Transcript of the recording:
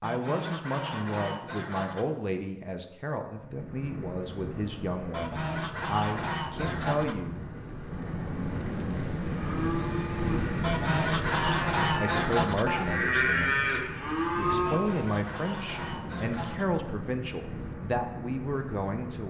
I was as much in love with my old lady as Carol evidently was with his young one. I can't tell you. I suppose Martian understands. He explained in my French and Carol's provincial that we were going to